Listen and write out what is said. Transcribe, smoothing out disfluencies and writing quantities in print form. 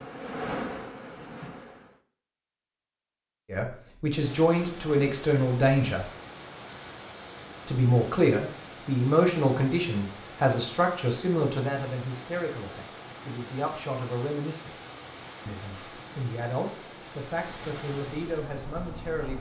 which is joined to an external danger. To be more clear, the emotional condition has a structure similar to that of an hysterical attack. It is the upshot of a reminiscence. In the adult, the fact that the libido has momentarily